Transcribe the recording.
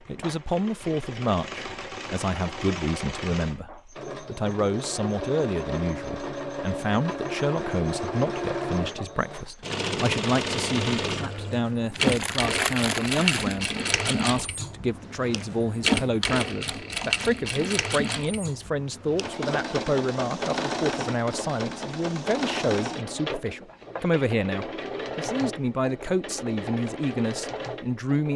It was upon the 4th of March, as I have good reason to remember, that I rose somewhat earlier than usual, and found that Sherlock Holmes had not yet finished his breakfast. I should like to see him clapped down in a third-class carriage on the Underground, and asked to give the trades of all his fellow travellers. That trick of his of breaking in on his friend's thoughts with an apropos remark after a quarter of an hour's silence is really very showy and superficial. Come over here now. He seized me by the coat sleeve in his eagerness, and drew me